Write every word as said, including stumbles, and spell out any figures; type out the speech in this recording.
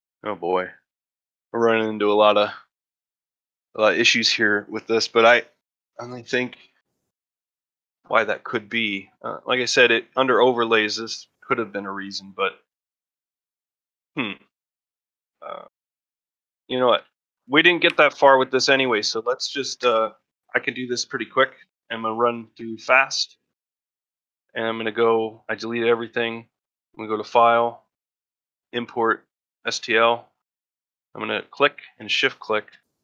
Oh boy, we're running into a lot of a lot of issues here with this, but I only think why that could be. Uh, like I said, it under overlays. This could have been a reason, but hmm. Uh, you know what? We didn't get that far with this anyway, so let's just. Uh, I can do this pretty quick. I'm gonna run through fast, and I'm gonna go. I deleted everything. I'm gonna go to File, Import S T L. I'm gonna click and shift click